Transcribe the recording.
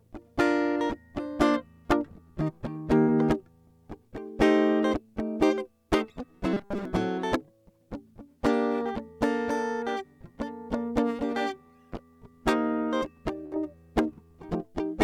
(no speech)